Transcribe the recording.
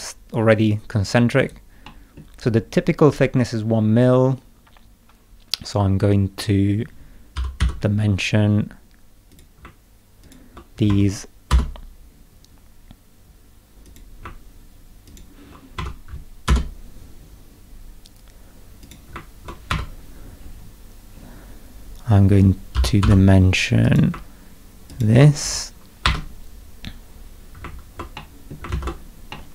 already concentric. So the typical thickness is 1 mil. So I'm going to dimension these I'm going to dimension this